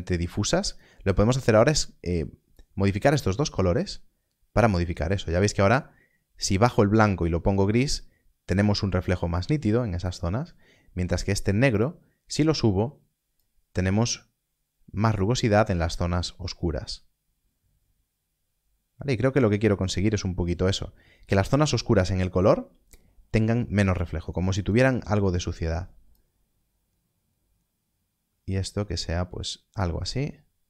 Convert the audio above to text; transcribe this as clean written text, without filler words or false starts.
difusas, lo que podemos hacer ahora es modificar estos dos colores para modificar eso. Ya veis que ahora, si bajo el blanco y lo pongo gris, tenemos un reflejo más nítido en esas zonas, mientras que este negro, si lo subo, tenemos más rugosidad en las zonas oscuras. ¿Vale? Y creo que lo que quiero conseguir es un poquito eso, que las zonas oscuras en el color tengan menos reflejo, como si tuvieran algo de suciedad. Y esto que sea pues algo así.